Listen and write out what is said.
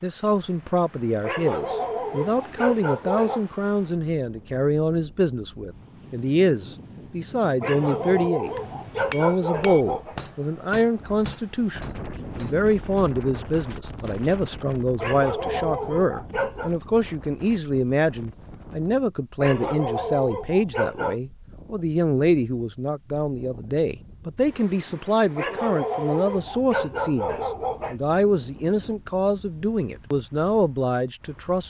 This house and property are his, without counting 1,000 crowns in hand to carry on his business with. And he is, besides, only 38, strong as a bull, with an iron constitution, and very fond of his business. But I never strung those wires to shock her. And of course you can easily imagine I never could plan to injure Sally Page that way, or the young lady who was knocked down the other day. But they can be supplied with current from another source, it seems, and I was the innocent cause of doing it. Was now obliged to trust